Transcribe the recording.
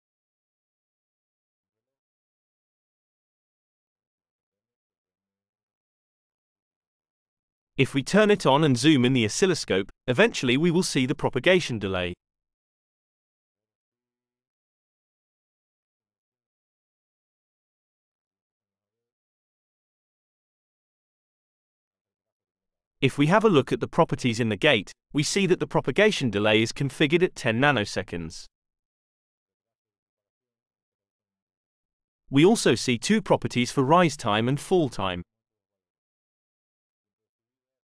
If we turn it on and zoom in the oscilloscope, eventually we will see the propagation delay. If we have a look at the properties in the gate, we see that the propagation delay is configured at 10 nanoseconds. We also see two properties for rise time and fall time.